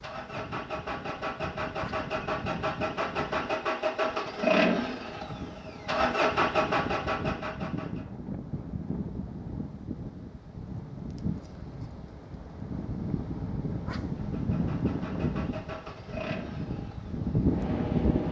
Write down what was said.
(no speech)